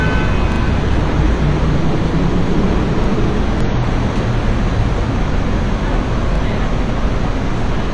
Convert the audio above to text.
(no speech)